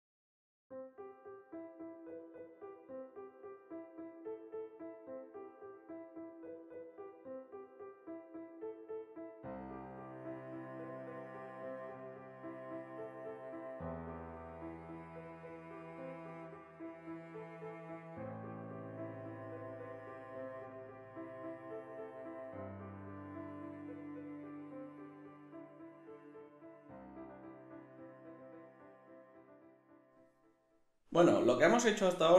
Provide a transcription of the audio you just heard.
Bueno, lo que hemos hecho hasta ahora